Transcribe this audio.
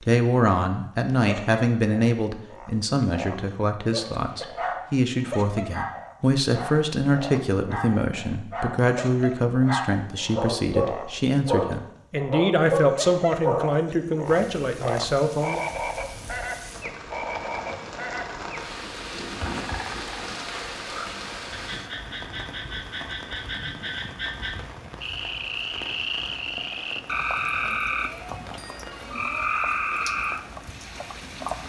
Day wore on. At night, having been enabled in some measure to collect his thoughts, he issued forth again. Voice at first inarticulate with emotion, but gradually recovering strength as she proceeded, she answered him. Indeed, I felt somewhat inclined to congratulate myself on...